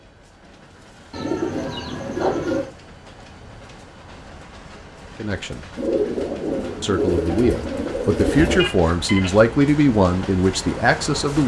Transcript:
Connection. Circle of the wheel. But the future form seems likely to be one in which the axis of the